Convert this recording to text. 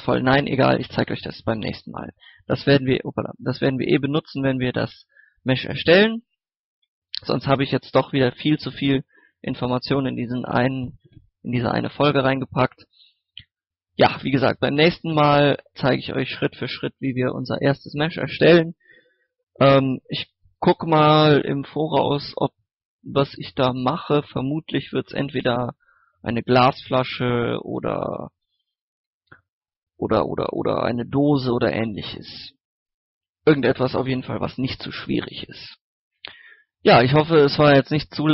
voll. Nein, egal, ich zeige euch das beim nächsten Mal. Das werden wir benutzen, wenn wir das Mesh erstellen. Sonst habe ich jetzt doch wieder viel zu viel Informationen in diese eine Folge reingepackt. Ja, wie gesagt, beim nächsten Mal zeige ich euch Schritt für Schritt, wie wir unser erstes Mesh erstellen. Ich gucke mal im Voraus, was ich da mache. Vermutlich wird es entweder eine Glasflasche oder eine Dose oder ähnliches. Irgendetwas auf jeden Fall, was nicht zu schwierig ist. Ja, ich hoffe, es war jetzt nicht zu